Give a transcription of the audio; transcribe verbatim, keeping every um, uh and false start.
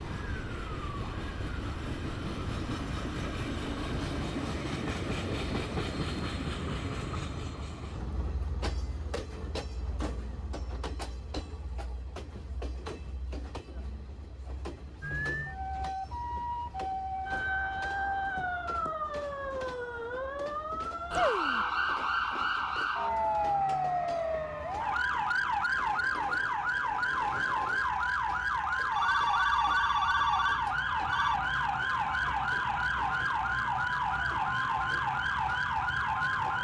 (no speech)